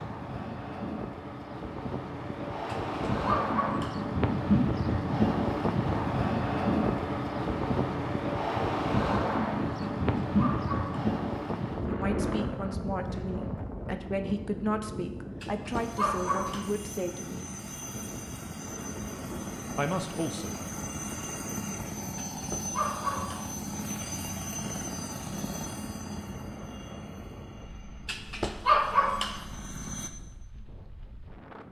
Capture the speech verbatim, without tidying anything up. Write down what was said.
Might speak once more to me, and when he could not speak, I tried to say what he would say to me. I must also.